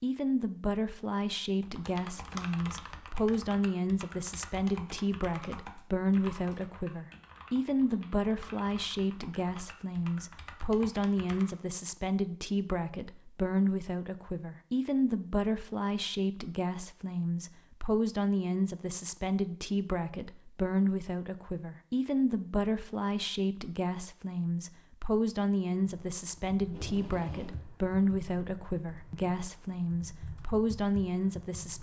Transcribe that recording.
Even the butterfly-shaped gas flames posed on the ends of the suspended T-bracket burned without a quiver. Even the butterfly-shaped gas flames posed on the ends of the suspended T-bracket burned without a quiver. Even the butterfly-shaped gas flames posed on the ends of the suspended T-bracket burned without a quiver. Even the butterfly-shaped gas flames posed on the ends of the suspended T-bracket burned without a quiver. Gas flames posed on the ends of the suspended